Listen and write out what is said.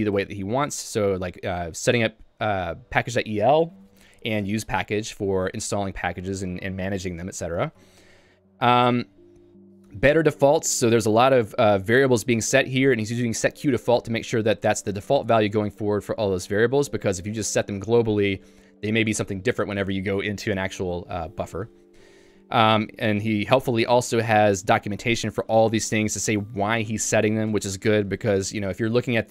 the way that he wants. So like setting up package.el and use package for installing packages and managing them, etc. Better defaults. So there's a lot of variables being set here, and he's using setQDefault to make sure that that's the default value going forward for all those variables, because if you just set them globally, they may be something different whenever you go into an actual buffer. And he helpfully also has documentation for all these things to say why he's setting them, which is good, because, you know, if you're looking at